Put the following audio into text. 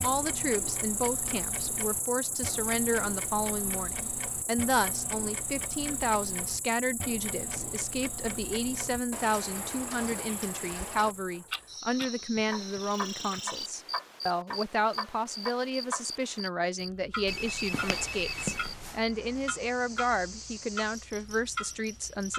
All the troops in both camps were forced to surrender on the following morning, and thus only 15,000 scattered fugitives escaped of the 87,200 infantry and cavalry under the command of the Roman consuls, without the possibility of a suspicion arising that he had issued from its gates, and in his Arab garb he could now traverse the streets unseen.